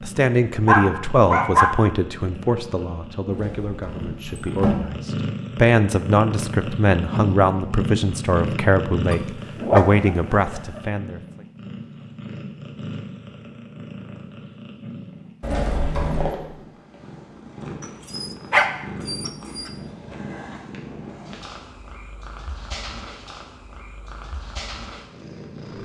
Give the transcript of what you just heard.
A standing committee of 12 was appointed to enforce the law till the regular government should be organized. Bands of nondescript men hung round the provision store of Caribou Lake, awaiting a breath to fan their